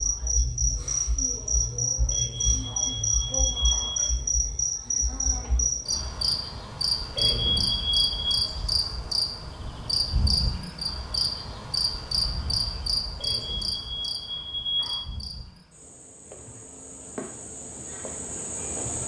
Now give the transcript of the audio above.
(no speech)